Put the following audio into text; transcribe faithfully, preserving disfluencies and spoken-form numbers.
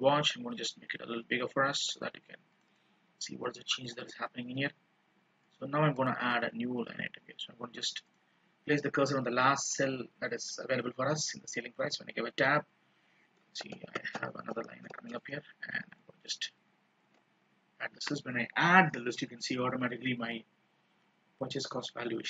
watch. I'm going to just make it a little bigger for us so that you can see what's the change that is happening in here. So now I'm going to add a new line item here. So I'm going to just place the cursor on the last cell that is available for us in the selling price. When I give a tab, see, I have another line coming up here, and I'm going to just add this. When I add the list, you can see automatically my purchase cost valuation